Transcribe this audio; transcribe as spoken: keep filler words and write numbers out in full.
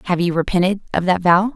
Have you repented of that vow?